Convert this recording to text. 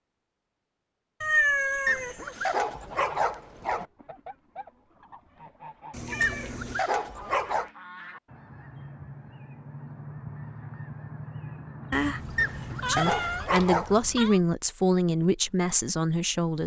and the glossy ringlets falling in rich masses on her shoulders.